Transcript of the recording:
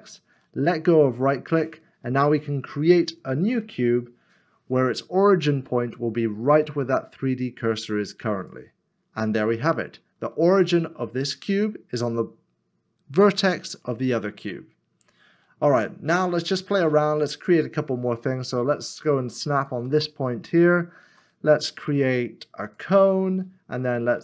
Let go of right click, and now we can create a new cube where its origin point will be right where that 3D cursor is currently. And there we have it. The origin of this cube is on the vertex of the other cube. Alright, now let's just play around. Let's create a couple more things. So let's go and snap on this point here. Let's create a cone, and then let's